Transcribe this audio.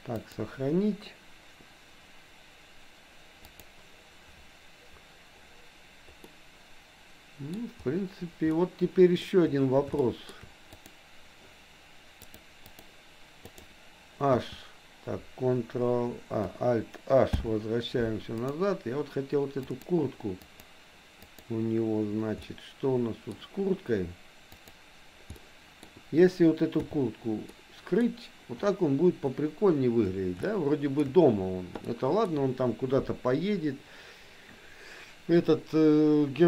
Так, сохранить. Ну, в принципе, вот теперь еще один вопрос. H. Так, Alt-H. Возвращаемся назад. Я вот хотел вот эту куртку у него, значит, что у нас тут с курткой. Если вот эту куртку скрыть, вот так он будет поприкольнее выглядеть, да? Вроде бы дома он. Это ладно, он там куда-то поедет. Этот